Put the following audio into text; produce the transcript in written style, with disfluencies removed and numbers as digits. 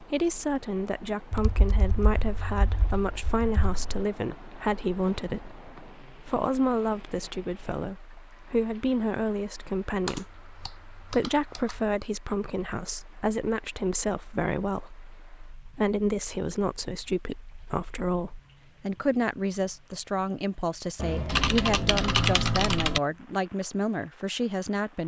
It is certain that Jack Pumpkinhead might have had a much finer house to live in, had he wanted it. For Ozma loved the stupid fellow, who had been her earliest companion. But Jack preferred his pumpkin house, as it matched himself very well. And in this he was not so stupid, after all. And could not resist the strong impulse to say, "You have done just then, my lord, like Miss Milner, for she has not been